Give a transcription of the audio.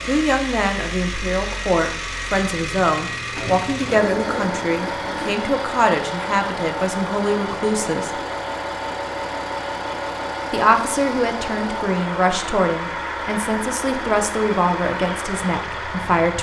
Two young men of the imperial court, friends of his own, walking together in the country, came to a cottage inhabited by some holy recluses. The officer who had turned green rushed toward him, and senselessly thrust the revolver against his neck and fired